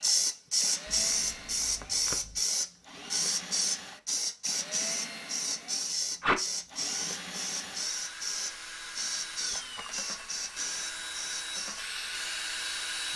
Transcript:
(no speech)